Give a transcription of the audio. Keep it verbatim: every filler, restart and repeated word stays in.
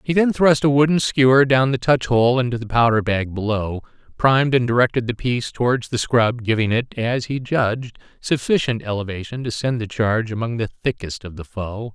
He then thrust a wooden skewer down the touch hole into the powder bag below, primed and directed the piece towards the scrub, giving it, as he judged, sufficient elevation to send the charge among the thickest of the foe.